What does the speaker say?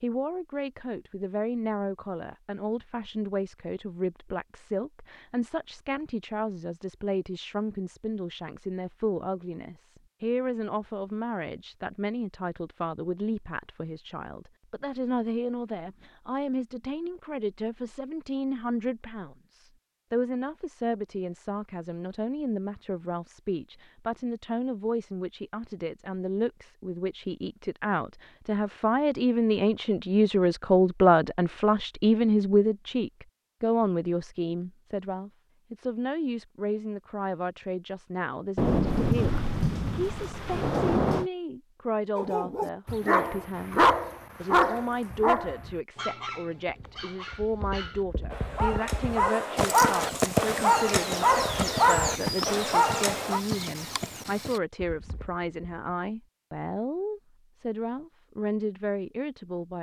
He wore a grey coat with a very narrow collar, an old-fashioned waistcoat of ribbed black silk, and such scanty trousers as displayed his shrunken spindle shanks in their full ugliness. Here is an offer of marriage that many a titled father would leap at for his child. But that is neither here nor there. I am his detaining creditor for £1,700. There was enough acerbity and sarcasm not only in the matter of Ralph's speech, but in the tone of voice in which he uttered it and the looks with which he eked it out, to have fired even the ancient usurer's cold blood and flushed even his withered cheek. "Go on with your scheme," said Ralph. "It's of no use raising the cry of our trade just now. There's nothing to hear." "He suspects me," cried old Arthur, holding up his hand. "It is for my daughter to accept or reject. It is for my daughter. He is acting a virtuous part, and so considerate and affectionate, sir, that the daughter scarcely knew him. I saw a tear of surprise in her eye." "Well?" said Ralph, rendered very irritable by